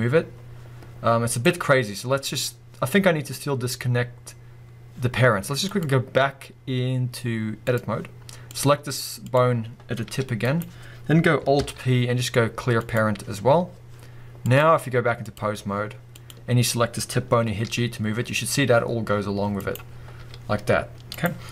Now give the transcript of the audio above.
move it. It's a bit crazy, so let's just, I think I need to still disconnect the parents. Let's just quickly go back into edit mode. Select this bone at the tip again, then go Alt-P and just go clear parent as well. Now if you go back into pose mode and you select this tip bone, you hit G to move it, you should see that all goes along with it, like that. Okay.